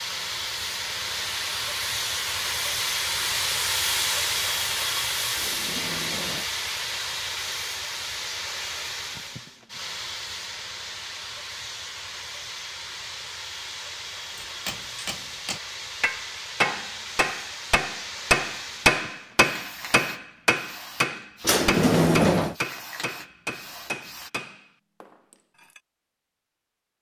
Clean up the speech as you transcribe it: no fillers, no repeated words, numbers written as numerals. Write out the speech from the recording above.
(no speech)